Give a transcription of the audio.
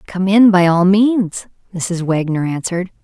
"Come in by all means," Mrs. Wagner answered.